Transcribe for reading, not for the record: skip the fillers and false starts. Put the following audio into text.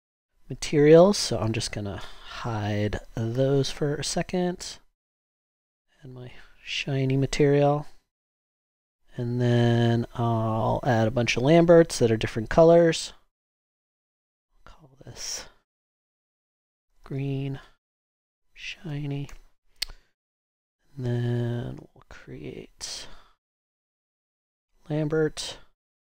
materials, so I'm just going to hide those for a second. And my shiny material. And then I'll add a bunch of Lamberts that are different colors. I'll call this green, shiny. And then we'll create Lambert